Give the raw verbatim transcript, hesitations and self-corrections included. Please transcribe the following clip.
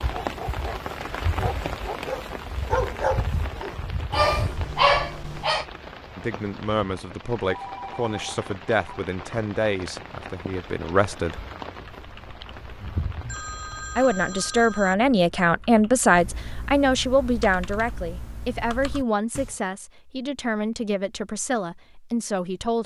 Indignant murmurs of the public, Cornish suffered death within ten days after he had been arrested. I would not disturb her on any account, and besides, I know she will be down directly. If ever he won success, he determined to give it to Priscilla, and so he told